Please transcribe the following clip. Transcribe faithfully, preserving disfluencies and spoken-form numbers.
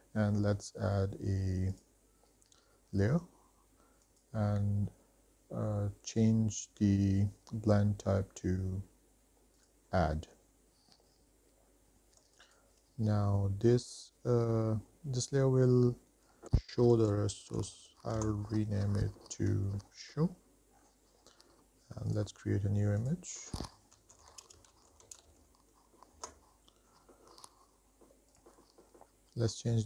and let's add a layer and uh, change the blend type to add. Now this uh, this layer will show the rest, so I'll rename it to show, and let's create a new image. Let's change